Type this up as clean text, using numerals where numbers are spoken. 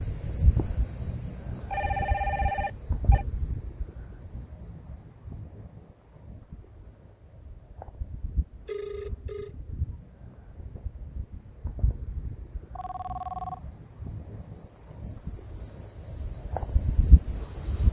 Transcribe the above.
(no speech)